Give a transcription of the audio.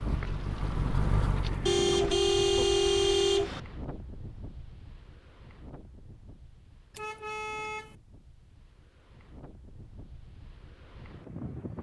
(no speech)